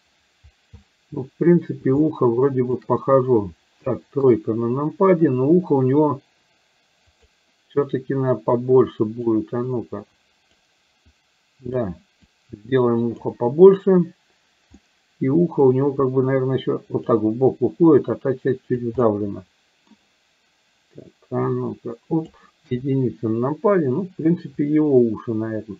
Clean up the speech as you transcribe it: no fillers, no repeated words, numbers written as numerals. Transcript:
Ну, в принципе, ухо вроде бы похоже. Так, тройка на нампаде, но ухо у него все-таки, наверное, побольше будет. А ну-ка. Да, сделаем ухо побольше. И ухо у него, как бы, наверное, еще вот так в бок уходит, а та часть чуть вдавлена. Так, а ну-ка, оп, единица на нампаде. Ну, в принципе, его уши, наверное.